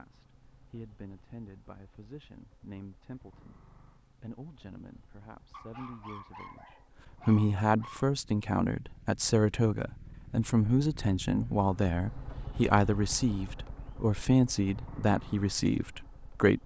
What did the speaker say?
He had been attended by a physician named Templeton, an old gentleman, perhaps 70 years of age, whom he had first encountered at Saratoga, and from whose attention while there he either received, or fancied that he received, great